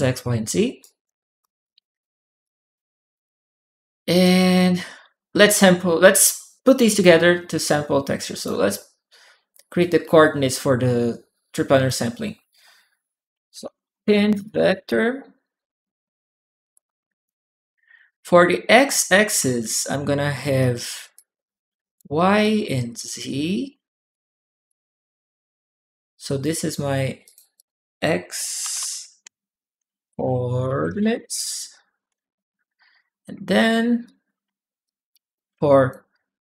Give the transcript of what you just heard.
So X, Y, and Z. And let's put these together to sample texture. So let's create the coordinates for the triplanar sampling. So pin vector. For the x-axis, I'm gonna have Y and Z. So this is my X coordinates. And then for